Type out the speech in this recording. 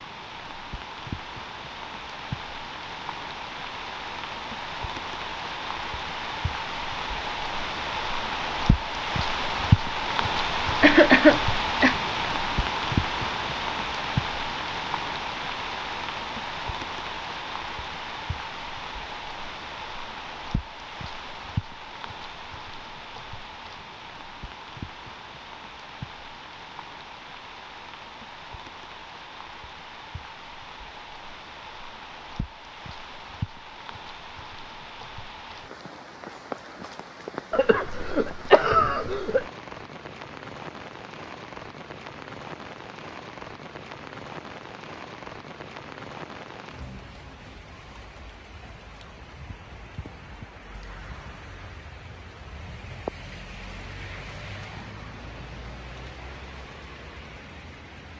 (no speech)